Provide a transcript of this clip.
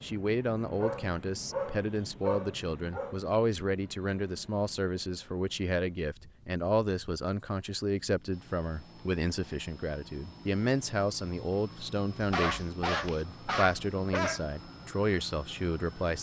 She waited on the old countess, petted and spoiled the children, was always ready to render the small services for which she had a gift, and all this was unconsciously accepted from her with insufficient gratitude. The immense house on the old stone foundations was of wood, plastered only inside. "Control yourself," she would reply